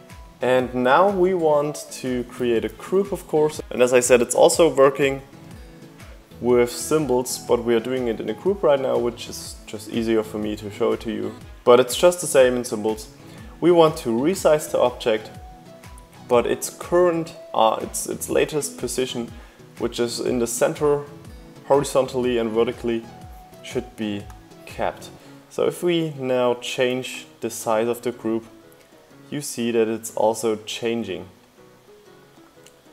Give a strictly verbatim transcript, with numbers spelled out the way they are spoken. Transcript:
And now we want to create a group, of course. And as I said, it's also working with symbols, but we are doing it in a group right now, which is just easier for me to show it to you. But it's just the same in symbols. We want to resize the object, but its current, uh, its, its latest position, which is in the center, horizontally and vertically, should be kept. So if we now change the size of the group, you see that it's also changing.